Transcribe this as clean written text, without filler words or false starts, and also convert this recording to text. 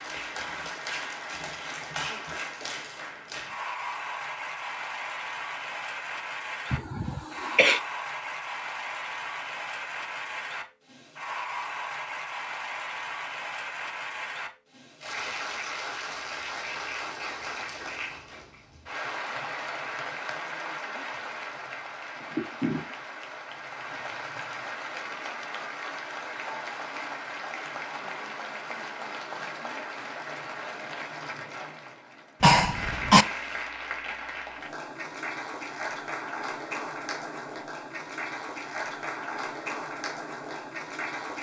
(no speech)